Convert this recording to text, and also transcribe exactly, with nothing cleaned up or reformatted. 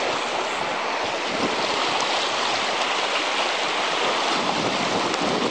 (no speech)